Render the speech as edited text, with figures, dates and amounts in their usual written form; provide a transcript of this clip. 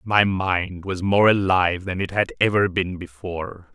My mind was more alive than it had ever been before.